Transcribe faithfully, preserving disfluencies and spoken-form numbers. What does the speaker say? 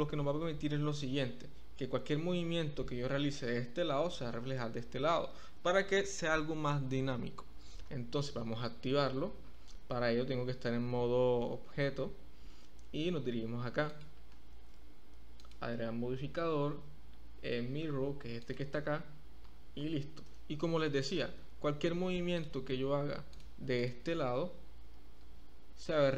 Lo que nos va a permitir es lo siguiente, que cualquier movimiento que yo realice de este lado se va a reflejar de este lado, para que sea algo más dinámico. Entonces vamos a activarlo. Para ello tengo que estar en modo objeto y nos dirigimos acá, agregar modificador, el mirror, que es este que está acá, y listo. Y como les decía, cualquier movimiento que yo haga de este lado se va a ver